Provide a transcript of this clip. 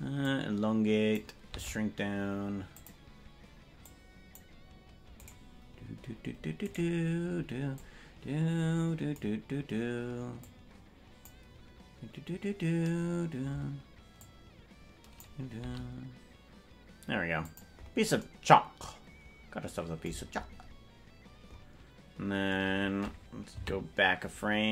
Elongate, shrink down. There we go. Piece of chalk. Got ourselves a piece of chalk. And then let's go back a frame.